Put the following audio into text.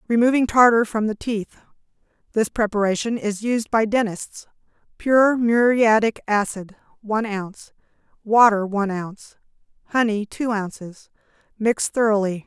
Removing tartar from the teeth. This preparation is used by dentists. Pure muriatic acid, 1 ounce. Water, 1 ounce. Honey, 2 ounces. Mix thoroughly.